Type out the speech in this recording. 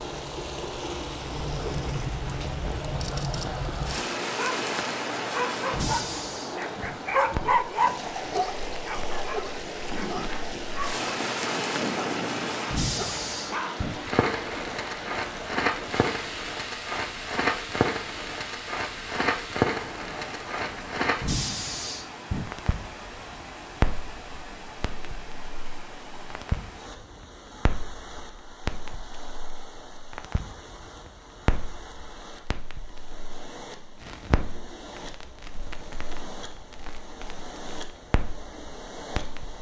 (no speech)